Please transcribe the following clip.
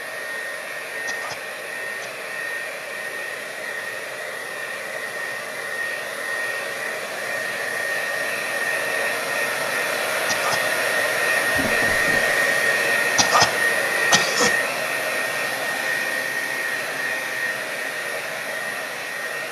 (no speech)